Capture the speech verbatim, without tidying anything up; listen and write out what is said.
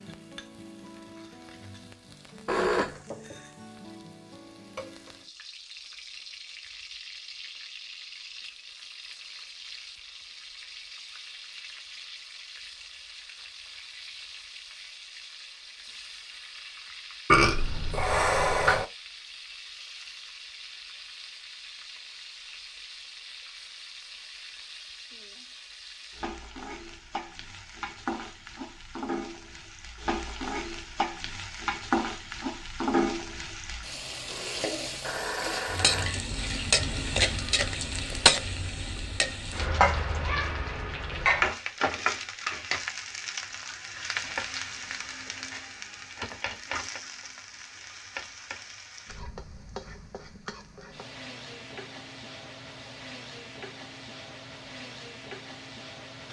(no speech)